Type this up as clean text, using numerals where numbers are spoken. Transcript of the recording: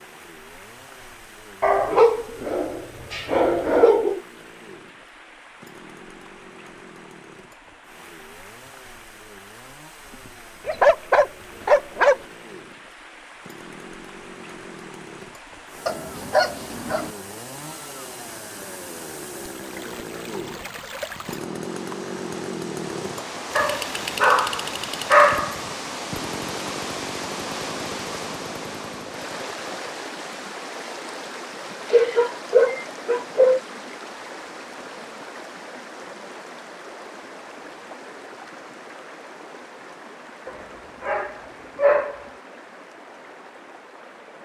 (no speech)